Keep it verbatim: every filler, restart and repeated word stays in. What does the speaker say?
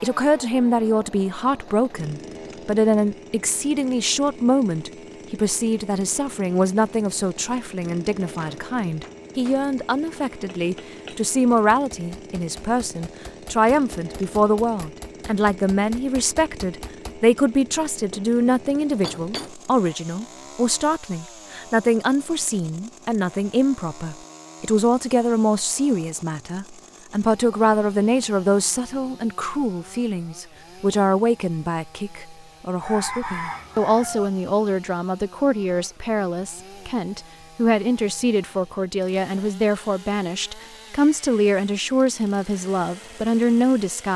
It occurred to him that he ought to be heartbroken, but in an exceedingly short moment he perceived that his suffering was nothing of so trifling and dignified kind. He yearned unaffectedly to see morality, in his person, triumphant before the world, and like the men he respected, they could be trusted to do nothing individual, original, or startling, nothing unforeseen, and nothing improper. It was altogether a more serious matter, and partook rather of the nature of those subtle and cruel feelings which are awakened by a kick or a horse-whipping. Though also in the older drama, the courtiers Perillus, Kent, who had interceded for Cordelia and was therefore banished, comes to Lear and assures him of his love, but under no disguise.